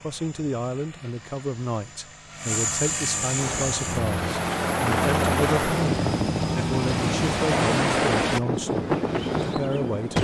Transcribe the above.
Crossing to the island under cover of night, they would take the Spaniards by surprise and attempt to put up an anchor before letting shipwreck on the onslaught to bear away to